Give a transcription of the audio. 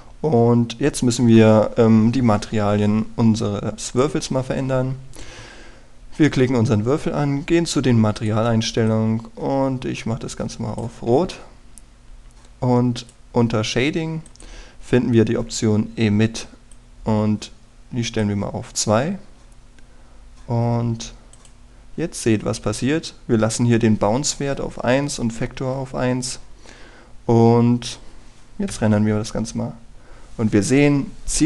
Und jetzt müssen wir die Materialien unseres Würfels mal verändern. Wir klicken unseren Würfel an, gehen zu den Materialeinstellungen und ich mache das Ganze mal auf Rot. Und unter Shading finden wir die Option Emit und die stellen wir mal auf 2. Und jetzt seht, was passiert. Wir lassen hier den Bounce-Wert auf 1 und Vektor auf 1. Und jetzt rendern wir das Ganze mal. Und wir sehen,